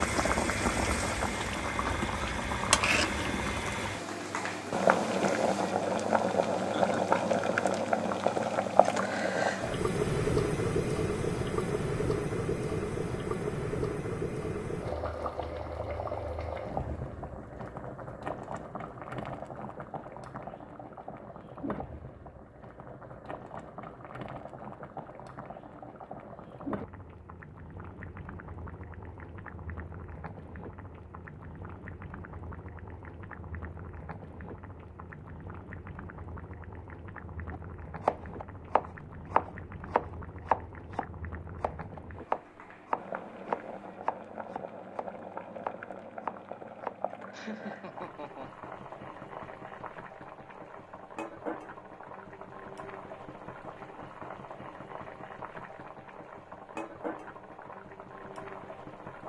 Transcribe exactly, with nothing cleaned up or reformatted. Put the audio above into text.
(no speech)